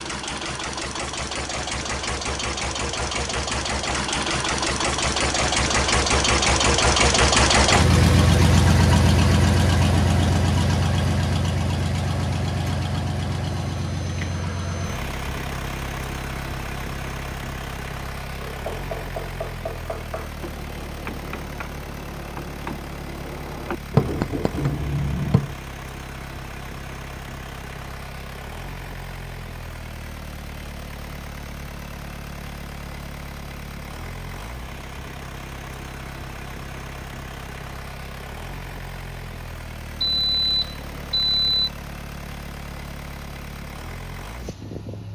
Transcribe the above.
(no speech)